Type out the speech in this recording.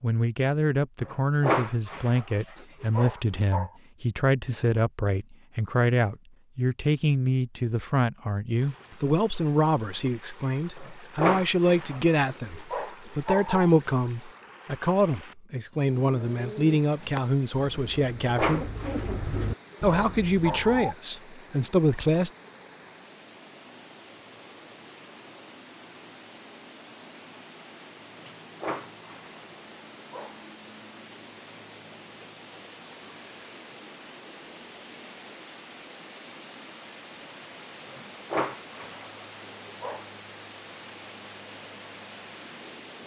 When we gathered up the corners of his blanket and lifted him, he tried to sit upright, and cried out, "You're taking me to the front, aren't you?" "The whelps and robbers!" he exclaimed. "How I should like to get at them! But their time will come. I caught 'em!" exclaimed one of the men, leading up Calhoun's horse, which he had captured. "Oh, how could you betray us, and still with class?"